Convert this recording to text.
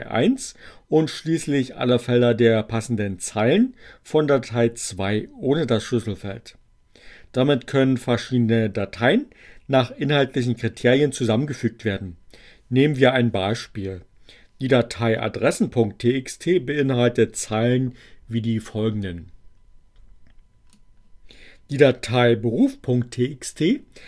1 und schließlich alle Felder der passenden Zeilen von Datei 2 ohne das Schlüsselfeld. Damit können verschiedene Dateien nach inhaltlichen Kriterien zusammengefügt werden. Nehmen wir ein Beispiel. Die Datei adressen.txt beinhaltet Zeilen wie die folgenden. Die Datei beruf.txt